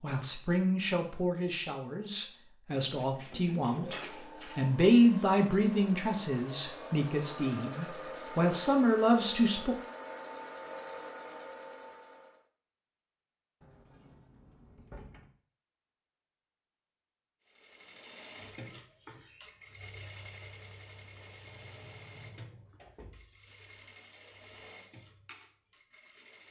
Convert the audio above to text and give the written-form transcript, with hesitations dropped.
while spring shall pour his showers, as doth he wont, and bathe thy breathing tresses, meekest Eve, while summer loves to sport.